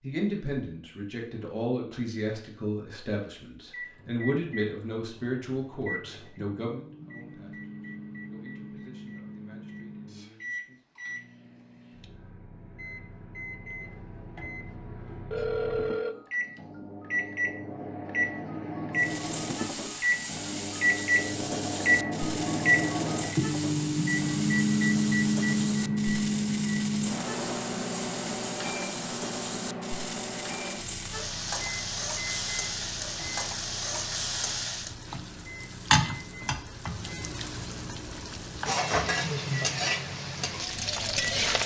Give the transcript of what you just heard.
The Independents rejected all ecclesiastical establishments, and would admit of no spiritual courts, no government among pastors, no interposition of the magistrate in religious